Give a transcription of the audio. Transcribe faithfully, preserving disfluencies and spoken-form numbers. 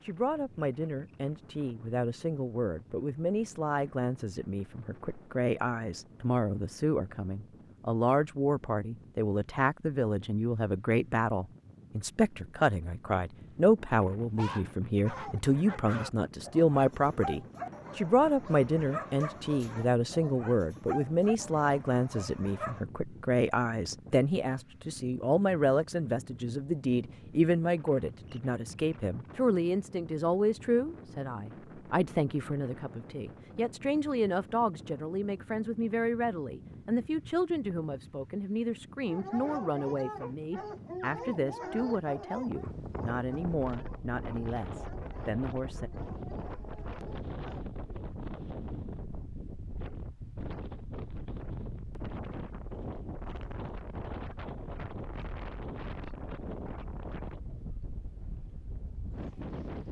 She brought up my dinner and tea without a single word, but with many sly glances at me from her quick gray eyes. Tomorrow the Sioux are coming. A large war party. They will attack the village, and you will have a great battle. Inspector Cutting, I cried, no power will move me from here until you promise not to steal my property. She brought up my dinner and tea without a single word, but with many sly glances at me from her quick gray eyes. Then he asked to see all my relics and vestiges of the deed. Even my gordit did not escape him. Surely instinct is always true, said I. I'd thank you for another cup of tea. Yet strangely enough, dogs generally make friends with me very readily, and the few children to whom I've spoken have neither screamed nor run away from me. After this, do what I tell you. Not any more, not any less. Then the horse said...